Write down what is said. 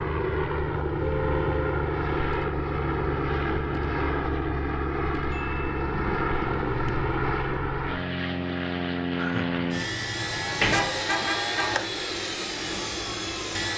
(no speech)